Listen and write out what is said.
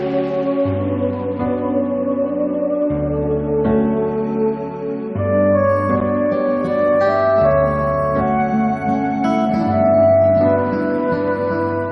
(no speech)